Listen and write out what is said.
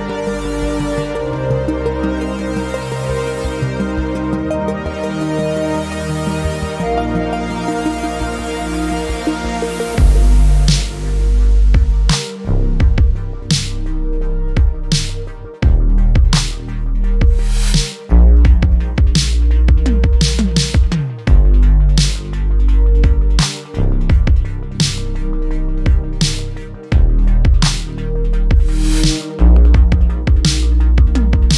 (no speech)